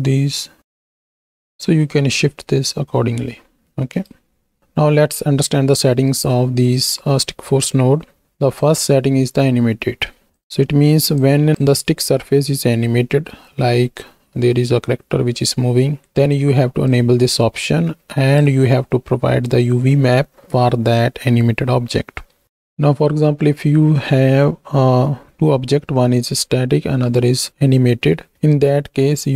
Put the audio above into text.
these, so you can shift this accordingly. Okay, now let's understand the settings of these StickForce node. The first setting is the animated. So it means when the stick surface is animated, like there is a character which is moving, then you have to enable this option and you have to provide the UV map for that animated object. Now for example, if you have two objects, one is static, another is animated, in that case